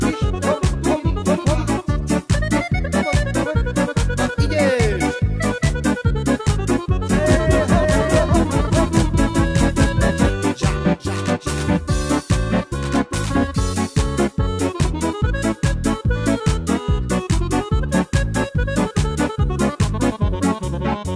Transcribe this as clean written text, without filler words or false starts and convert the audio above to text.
(no speech)